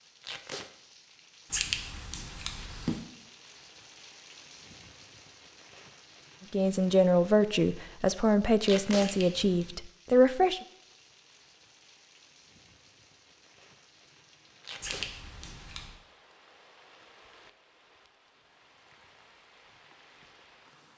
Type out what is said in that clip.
gains in general virtue, as poor impetuous Nancy achieved. The refreshing